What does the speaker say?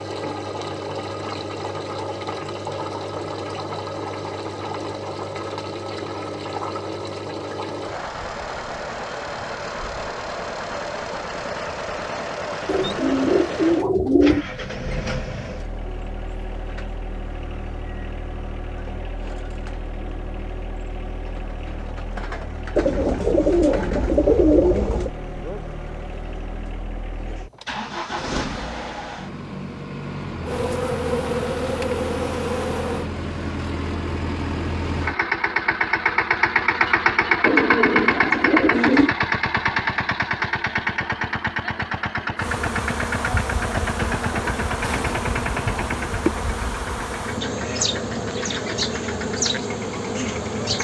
(no speech)